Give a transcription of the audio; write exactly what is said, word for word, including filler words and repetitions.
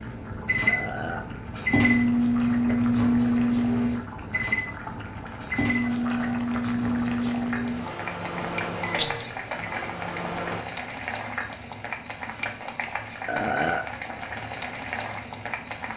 Uh...